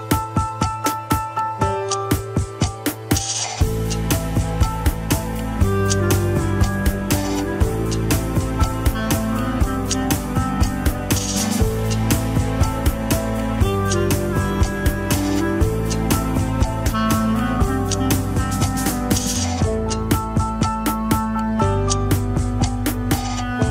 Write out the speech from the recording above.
(no speech)